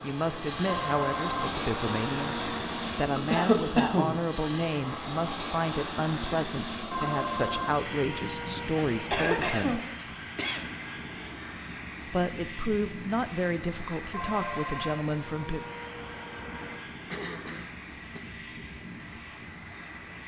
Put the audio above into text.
"You must admit, however," said the Bibliomaniac, "that a man with an honourable name must find it unpleasant to have such outrageous stories told of him." But it proved not very difficult to talk with the gentleman from